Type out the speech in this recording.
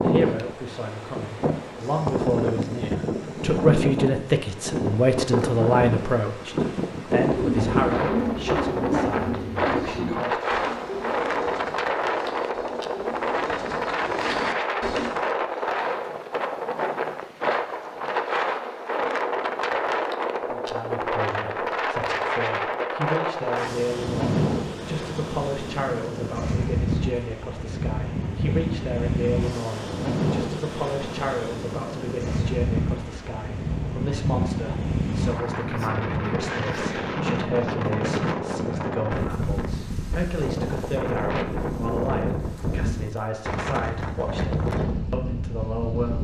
hero beside McConnell, long before they was near, took refuge in a thicket and waited until the lion approached. Then, with his arrow, shot him in the side. He reached there in the early morning, just as the polished chariot was about to begin its journey across the sky. He reached there in the early morning, just as the polished chariot was about to begin its journey across the sky. From this monster, so was the command of Eurystheus, should Hercules seize the golden apples. Hercules took a third arrow, while the lion, casting his eyes to the side, watched him up into the lower world.